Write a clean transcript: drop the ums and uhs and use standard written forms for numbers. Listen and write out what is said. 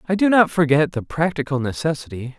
I do not forget the practical necessity